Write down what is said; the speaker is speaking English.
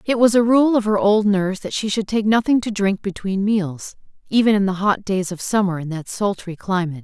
It was a rule of her old nurse that she should take nothing to drink between meals, even in the hot days of summer in that sultry climate.